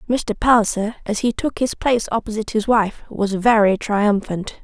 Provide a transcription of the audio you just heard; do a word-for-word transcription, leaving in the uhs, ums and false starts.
Mister Palliser, as he took his place opposite his wife, was very triumphant.